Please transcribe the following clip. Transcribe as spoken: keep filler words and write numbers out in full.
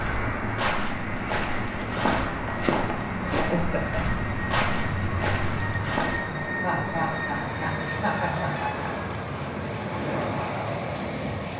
(no speech)